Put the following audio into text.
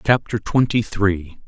Chapter 23